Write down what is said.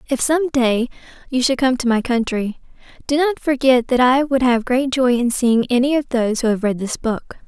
If someday you should come to my country, do not forget that I would have great joy in seeing any of those who have read this book.